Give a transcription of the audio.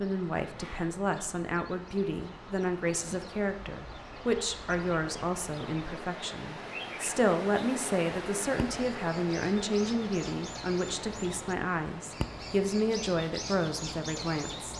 and wife depends less on outward beauty than on graces of character, which are yours also in perfection. Still, let me say that the certainty of having your unchanging beauty on which to feast my eyes gives me a joy that grows with every glance.